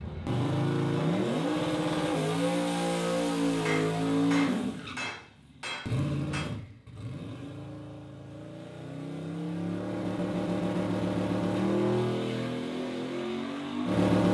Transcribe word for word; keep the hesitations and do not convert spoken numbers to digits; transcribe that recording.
(no speech)